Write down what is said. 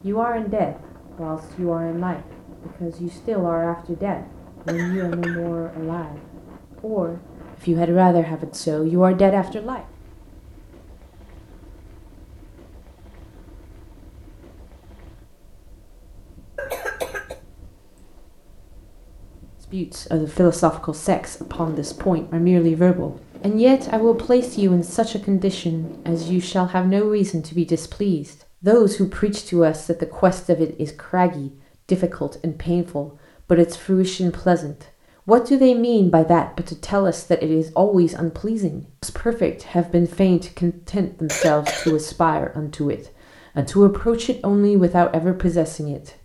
You are in death, whilst you are in life, because you still are after death, when you are no more alive. Or, if you had rather have it so, you are dead after life. Disputes of the philosophical sex upon this point are merely verbal, and yet I will place you in such a condition as you shall have no reason to be displeased. Those who preach to us that the quest of it is craggy, difficult, and painful, but its fruition pleasant, what do they mean by that but to tell us that it is always unpleasing? Those perfect have been fain to content themselves to aspire unto it, and to approach it only without ever possessing it.